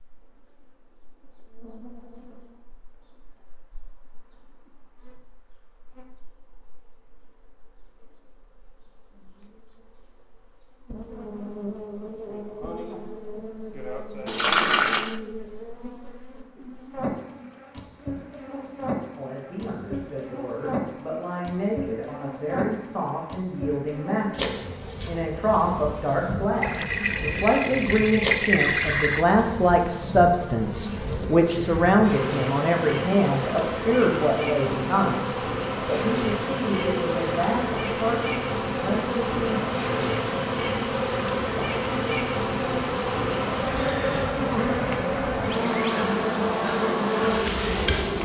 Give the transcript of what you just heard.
Morning. Good outside. Plenty understood the words, but lying naked on a very soft and yielding mattress, in a trough of dark glass, the slightly greenish tint of the glass-like substance which surrounded him on every hand obscured what lay behind, but he perceived it was a vast apartment completely